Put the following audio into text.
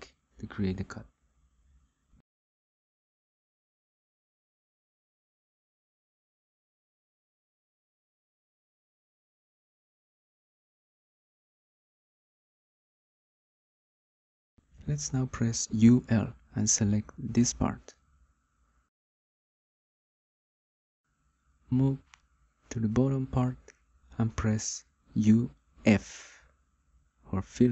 to create a cut. Let's now press UL and select this part. Move to the bottom part and press UF or fill.